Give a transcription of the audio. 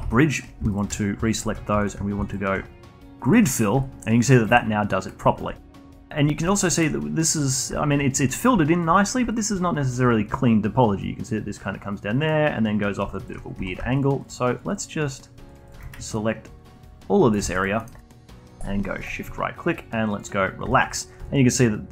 bridge, we want to reselect those and we want to go grid fill, and you can see that that now does it properly. And you can also see that this is, I mean, it's filled it in nicely, but this is not necessarily clean topology. You can see that this kind of comes down there and then goes off a bit of a weird angle. So let's just select all of this area and go shift right click and let's go relax. And you can see that